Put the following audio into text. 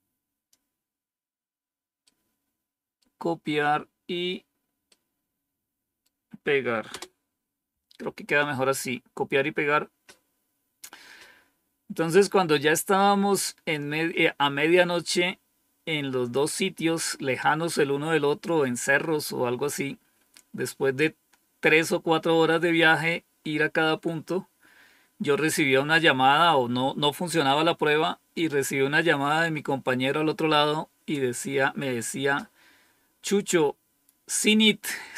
copiar y pegar. Creo que queda mejor así, copiar y pegar. Entonces cuando ya estábamos a medianoche en los dos sitios lejanos el uno del otro, en cerros o algo así, después de 3 o 4 horas de viaje, ir a cada punto, yo recibía una llamada o no funcionaba la prueba y recibí una llamada de mi compañero al otro lado y me decía, Chucho, seen it,